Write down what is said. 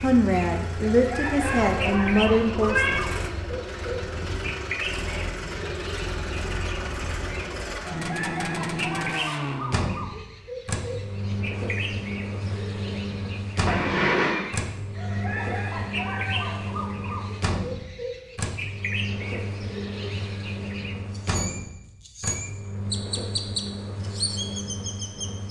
Conrad lifted his head and muttered hoarsely.